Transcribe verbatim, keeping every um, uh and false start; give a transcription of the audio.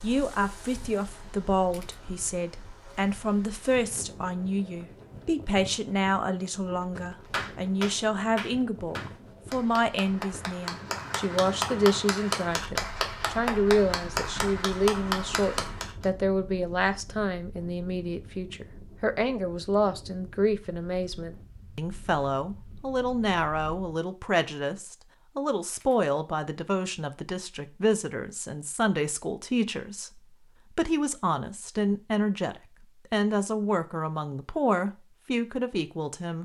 "You are Frithiof the Bold," he said, "and from the first I knew you. Be patient now a little longer, and you shall have Ingeborg, for my end is near." She washed the dishes and tried them, trying to realize that she would be leaving them shortly, that there would be a last time in the immediate future. Her anger was lost in grief and amazement. Fellow, a little narrow, a little prejudiced, a little spoiled by the devotion of the district visitors and Sunday school teachers. But he was honest and energetic, and as a worker among the poor, few could have equaled him.